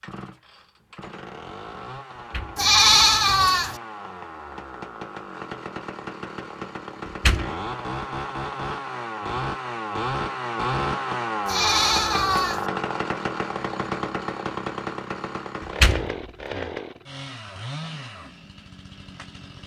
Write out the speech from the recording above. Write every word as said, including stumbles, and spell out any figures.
(no speech)